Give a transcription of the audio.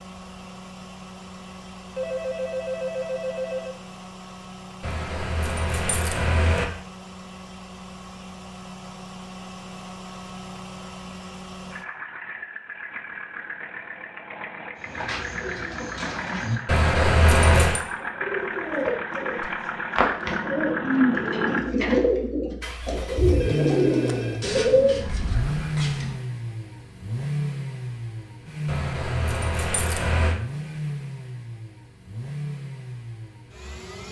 (no speech)